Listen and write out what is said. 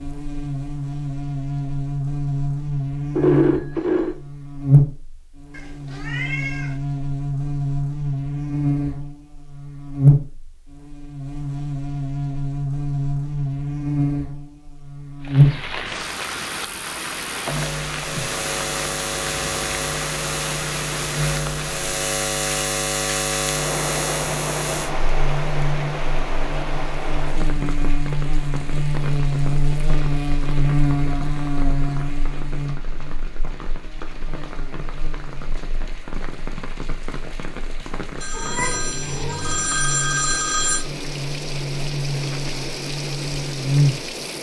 (no speech)